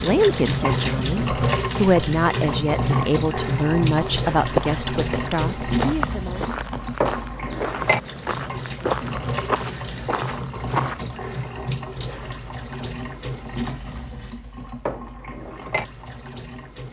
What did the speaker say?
"Lambikin," said Johnny, who had not as yet been able to learn much about the guest book stock. "He is the most..."